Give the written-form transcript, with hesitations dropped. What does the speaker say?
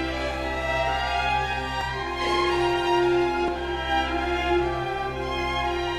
(no speech)